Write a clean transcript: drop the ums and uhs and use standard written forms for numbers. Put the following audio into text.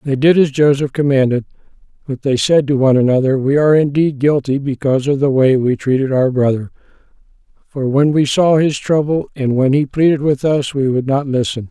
They did as Joseph commanded, but they said to one another, "We are indeed guilty because of the way we treated our brother. For when we saw his trouble and when he pleaded with us, we would not listen.